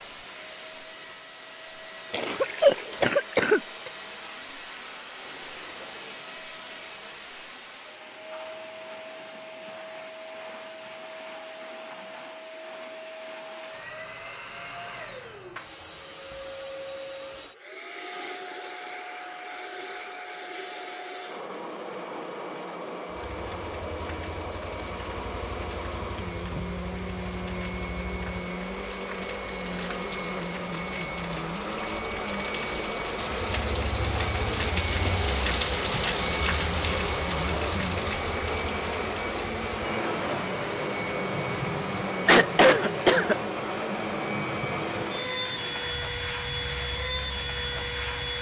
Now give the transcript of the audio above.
(no speech)